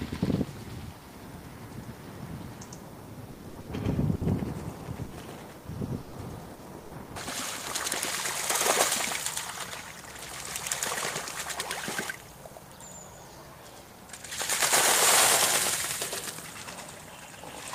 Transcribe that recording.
(no speech)